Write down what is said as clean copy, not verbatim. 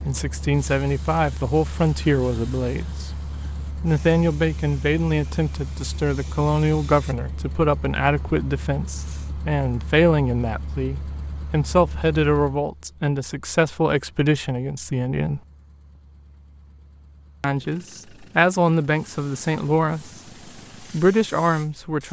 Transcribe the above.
In 1675, the whole frontier was ablaze. Nathaniel Bacon vainly attempted to stir the colonial governor to put up an adequate defense, and, failing in that plea, himself headed a revolt and a successful expedition against the Indians. As on the banks of the St. Lawrence, British arms were